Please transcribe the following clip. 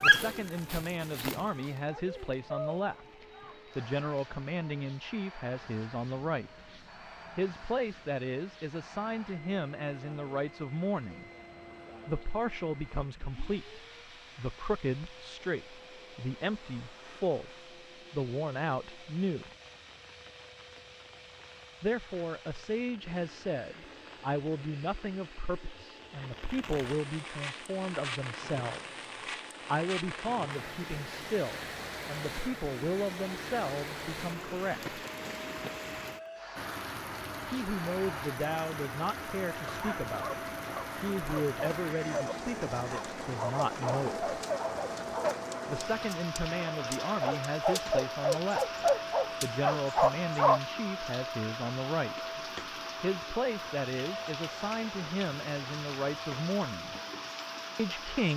The second in command of the army has his place on the left. The general commanding in chief has his on the right. His place, that is assigned to him as in the rites of mourning. The partial becomes complete, the crooked straight, the empty full, the worn out new. Therefore a sage has said, I will do nothing of purpose, and the people will be transformed of themselves. I will be fond of keeping still, and the people will of themselves become correct. He who knows the Tao does not care to speak about it. He who is ever ready to speak about it does not know it. The second in command of the army has his place on the left. The general commanding in chief has his on the right. His place, that is assigned to him as in the rites of mourning. King